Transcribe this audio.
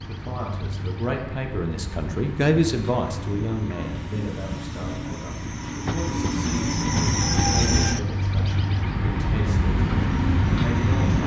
The proprietor of a great paper in this country gave his advice to a young man then about to start a paper. Before he succeeds in making a demonstration, he tests it. Maybe no one